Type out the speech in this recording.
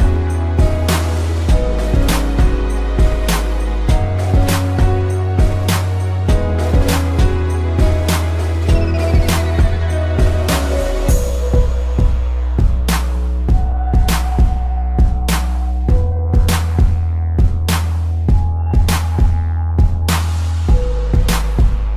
(no speech)